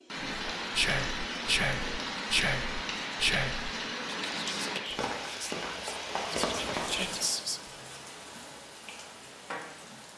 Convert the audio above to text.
(no speech)